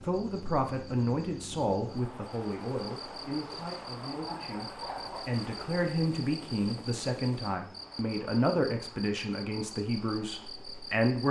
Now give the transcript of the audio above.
So the prophet anointed Saul with the holy oil in the sight of the multitude, and declared him to be king the second time, made another expedition against the Hebrews, and were